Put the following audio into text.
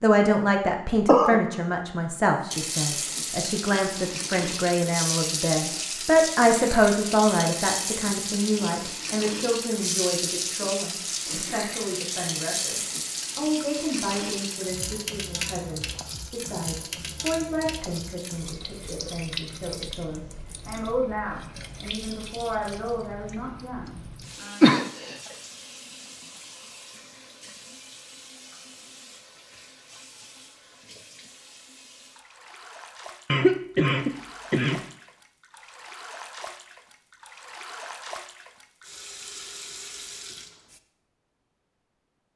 though I don't like that painted furniture much myself," she said, as she glanced at the French grey enamel of the bed. "But I suppose it's all right if that's the kind of thing you like, and the children enjoy the Victrola, especially the funny rushes. Oh, they can buy things for their sisters and cousins. Besides, boys like pinpricking to pick their friends and kill the toys. I'm old now, and even before I was old, I was not young.